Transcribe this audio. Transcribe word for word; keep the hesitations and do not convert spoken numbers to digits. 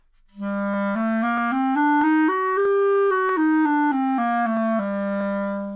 (no speech)